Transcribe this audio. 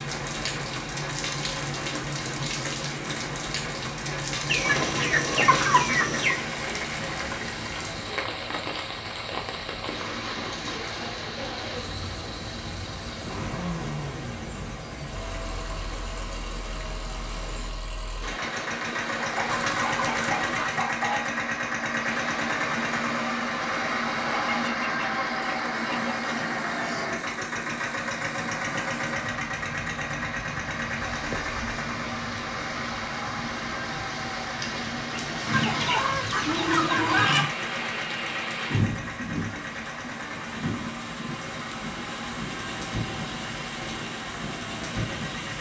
(no speech)